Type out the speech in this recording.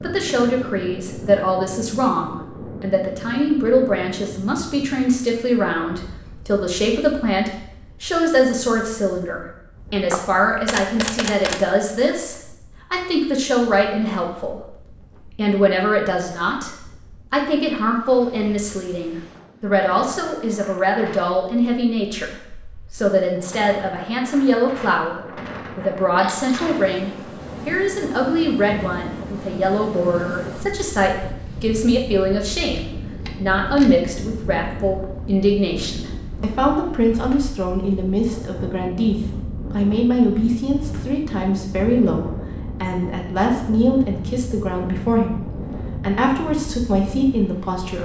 But the show decrees that all this is wrong, and that the tiny brittle branches must be trained stiffly round till the shape of the plant shows as a sort of cylinder. And as far as I can see that it does this, I think the show right and helpful. And whenever it does not, I think it harmful and misleading. The red also is of a rather dull and heavy nature, so that instead of a handsome yellow flower with a broad central ring, here is an ugly red one with a yellow border. Such a sight gives me a feeling of shame, not unmixed with wrathful indignation. I found the prince on his throne in the midst of the grandees. I made my obeisance 3 times very low, and at last kneeled and kissed the ground before him, and afterwards took my seat in the posture